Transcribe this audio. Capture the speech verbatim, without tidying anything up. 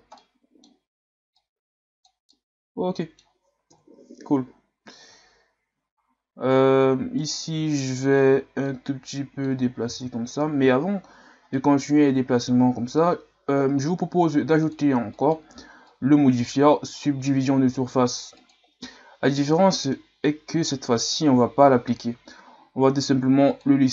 Ok, cool. Euh, ici, je vais un tout petit peu déplacer comme ça. Mais avant de continuer les déplacements comme ça, euh, je vous propose d'ajouter encore le modifier subdivision de surface. La différence est que cette fois-ci, on va pas l'appliquer. On va tout simplement le laisser.